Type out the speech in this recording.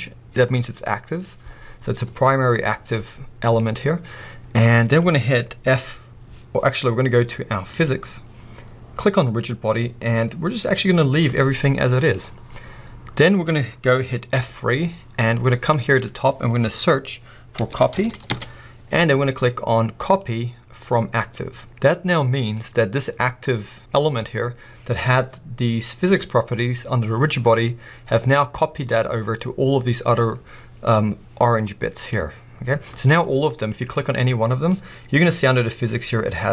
that means it's active. So it's a primary active element here. And then we're going to hit F, or actually we're going to go to our physics, click on rigid body, and we're just actually going to leave everything as it is. Then we're going to go hit F3, and we're going to come here at the top and we're going to search for copy. And then we're going to click on copy from active. That now means that this active element here that had these physics properties under the rigid body have now copied that over to all of these other orange bits here. Okay, so now all of them, if you click on any one of them, you're going to see under the physics here, it has